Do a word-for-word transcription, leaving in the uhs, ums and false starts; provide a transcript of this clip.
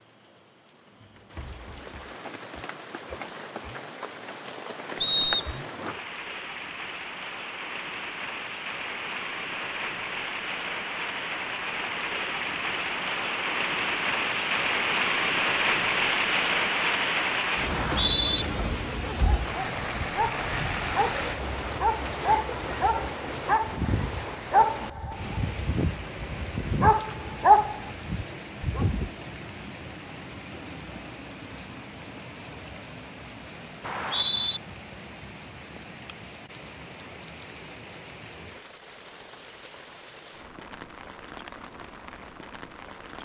(no speech)